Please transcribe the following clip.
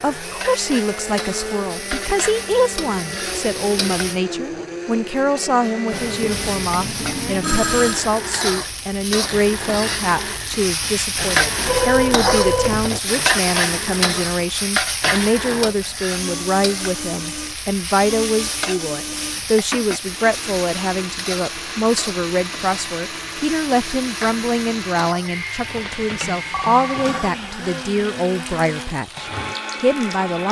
"Of course he looks like a squirrel, because he is one," said Old Mother Nature. When Carol saw him with his uniform off, in a pepper and salt suit and a new gray felt hat, she was disappointed. Harry would be the town's rich man in the coming generation, and Major Witherspoon would rise with him, and Vida was jubilant. Though she was regretful at having to give up most of her Red Cross work, Peter left him grumbling and growling and chuckled to himself all the way back to the dear old briar patch. Hidden by the